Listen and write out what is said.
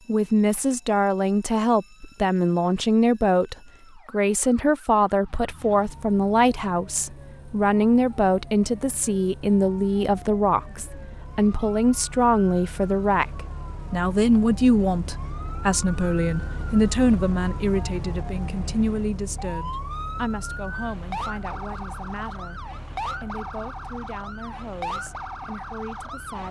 With Mrs. Darling to help them in launching their boat, Grace and her father put forth from the lighthouse, running their boat into the sea in the lee of the rocks, and pulling strongly for the wreck. "Now then, what do you want?" asked Napoleon, in the tone of a man irritated at being continually disturbed. "I must go home and find out what is the matter." And they both threw down their hoes and hurried to the side